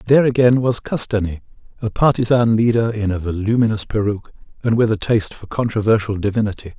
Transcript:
There again was Castani, a partisan leader in a voluminous peruke, and with a taste for controversial divinity.